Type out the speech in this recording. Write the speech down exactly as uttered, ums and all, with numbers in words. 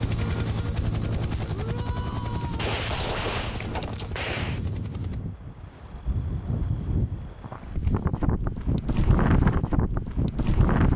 (no speech)